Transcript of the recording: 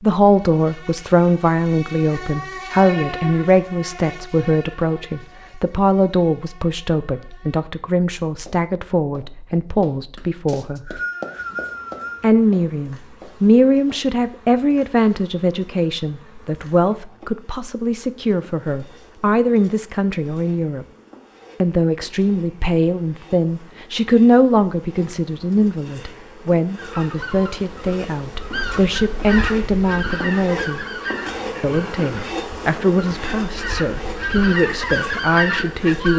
The hall door was thrown violently open. Hurried and irregular steps were heard approaching. The parlour door was pushed open, and Dr. Grimshaw staggered forward and paused before her. And Miriam should have every advantage of education that wealth could possibly secure for her, either in this country or in Europe. And though extremely pale and thin, she could no longer be considered an invalid, when, on the 30th day out, their ship entered the mouth of the Mersey. "Hello, Taylor. After what has passed, sir, can you expect I should take you